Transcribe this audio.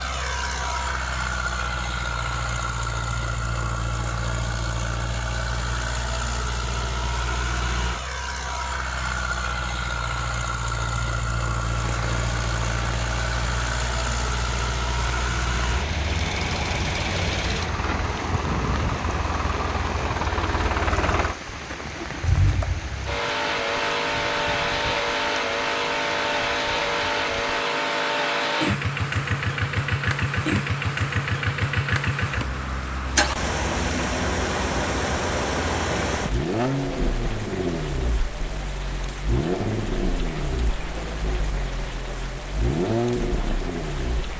(no speech)